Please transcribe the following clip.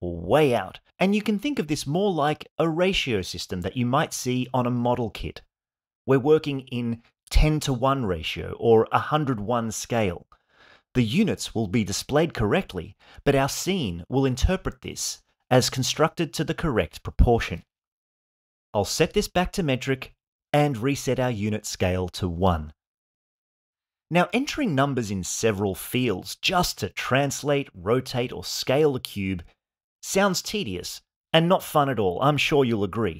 way out. And you can think of this more like a ratio system that you might see on a model kit. We're working in 10:1 ratio or 100:1 scale. The units will be displayed correctly, but our scene will interpret this as constructed to the correct proportion. I'll set this back to metric and reset our unit scale to 1. Now, entering numbers in several fields just to translate, rotate, or scale the cube sounds tedious and not fun at all, I'm sure you'll agree.